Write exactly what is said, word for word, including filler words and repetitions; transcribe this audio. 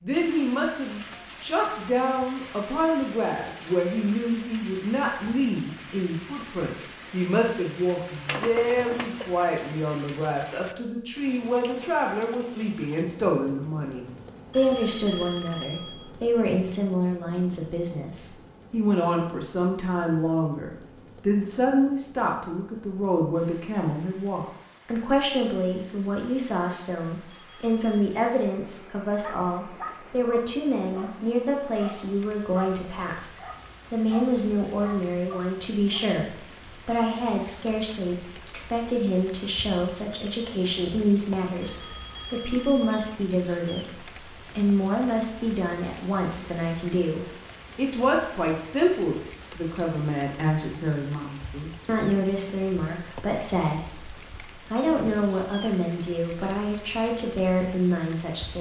Then he must have jumped down upon the grass where he knew he would not leave any footprint. He must have walked very quietly on the grass up to the tree where the traveler was sleeping and stolen the money. They understood one another. They were in similar lines of business. He went on for some time longer, then suddenly stopped to look at the road where the camel had walked. Unquestionably, from what you saw, Stone, and from the evidence of us all, there were two men near the place you were going to pass. The man was no ordinary one, to be sure, but I had scarcely expected him to show such education in these matters. The people must be diverted, and more must be done at once than I can do. It was quite simple, the clever man answered very modestly. Not noticed the remark, but said, I don't know what other men do, but I have tried to bear in mind such things.